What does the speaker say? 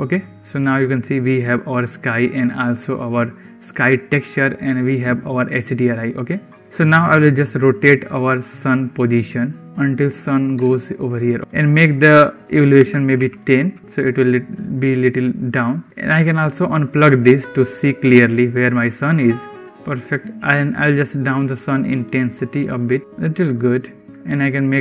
Okay, so now you can see we have our sky and also our sky texture, and we have our HDRI. Okay, so now I will just rotate our sun position until sun goes over here and make the elevation maybe 10, so it will be little down, and I can also unplug this to see clearly where my sun is. Perfect. And I'll just down the sun intensity a bit, little good, and I can make